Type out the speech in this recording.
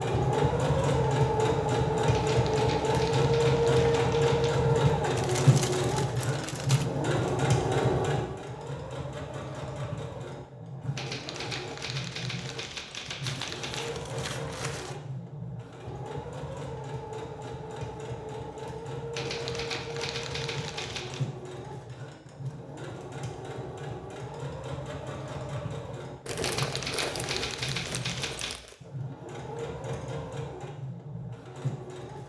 (no speech)